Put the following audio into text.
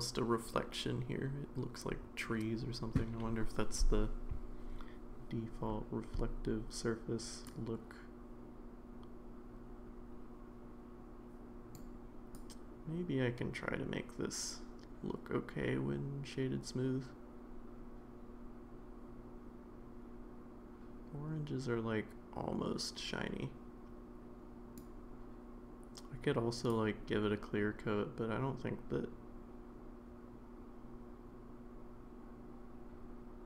just a reflection here. It looks like trees or something. I wonder if that's the default reflective surface look. Maybe I can try to make this look okay when shaded smooth. Oranges are like almost shiny. I could also like give it a clear coat, but I don't think that